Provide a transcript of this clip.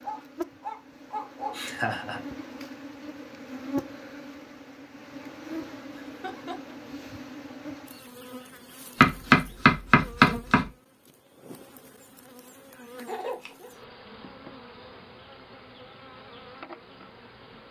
(no speech)